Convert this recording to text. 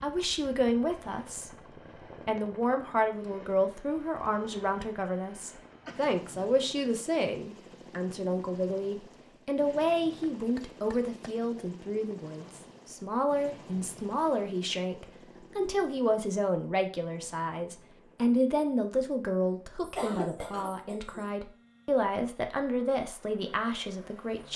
I wish you were going with us." And the warm-hearted little girl threw her arms around her governess. "Thanks, I wish you the same," answered Uncle Wiggily. And away he went over the fields and through the woods. Smaller and smaller he shrank, until he was his own regular size. And then the little girl took him by the paw and cried, "Realize that under this lay the ashes of the great